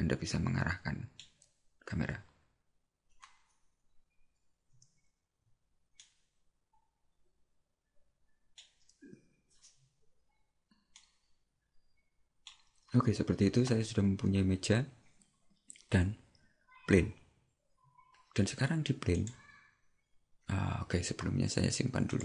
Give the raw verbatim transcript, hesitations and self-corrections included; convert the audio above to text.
Anda bisa mengarahkan kamera. Oke, seperti itu saya sudah mempunyai meja dan plane. Dan sekarang di plane, ah, oke sebelumnya saya simpan dulu.